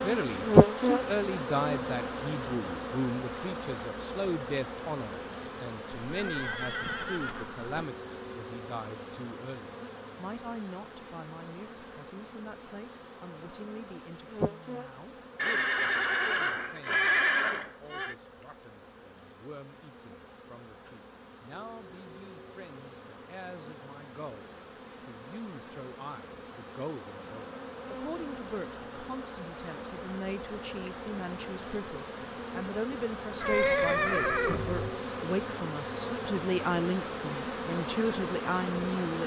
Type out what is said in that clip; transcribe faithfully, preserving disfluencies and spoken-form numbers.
Verily, too early died that Hebrew whom the preachers of slow death honor, and to many hath it proved a calamity that he died too early. Might I not, by my mere presence in that place, unwittingly be interfering now? Would that a storm came and shook all this rottenness and worm eatenness from the tree! Now be ye, friends, the heirs of my goal; to you throw I the golden bowl. According to Burke, constant attempts had been made to achieve Fu Manchu's purpose, and had only been frustrated by Blake's, Burke's wakefulness. Intuitively I linked them. Intuitively I knew